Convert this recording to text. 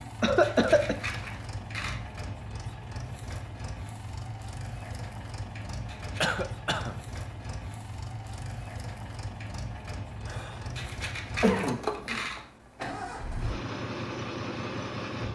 (no speech)